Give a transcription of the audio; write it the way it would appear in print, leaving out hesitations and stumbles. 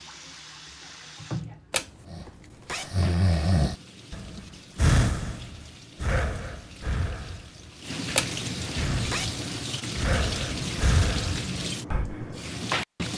(no speech)